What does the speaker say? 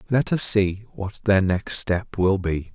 Let us see what their next step will be.